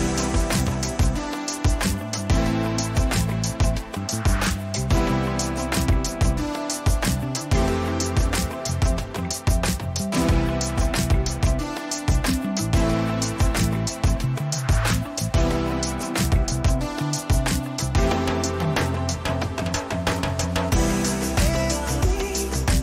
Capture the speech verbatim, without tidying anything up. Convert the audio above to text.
(no speech)